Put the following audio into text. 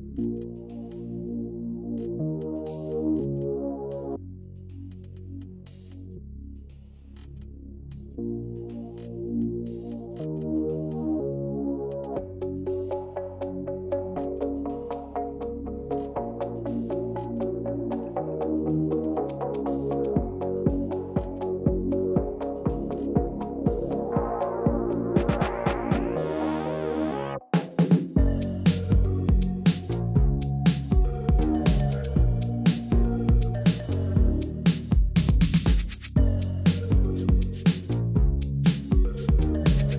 (no speech)